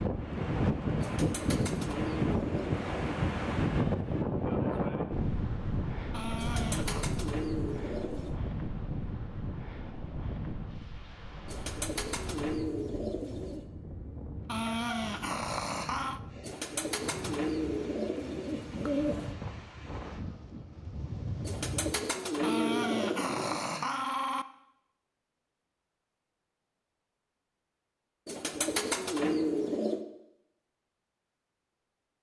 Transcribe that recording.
(no speech)